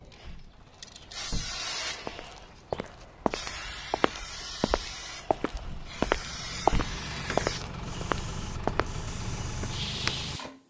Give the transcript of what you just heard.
(no speech)